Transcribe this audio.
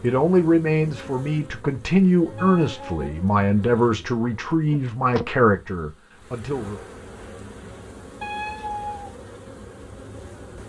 It only remains for me to continue earnestly my endeavors to retrieve my character until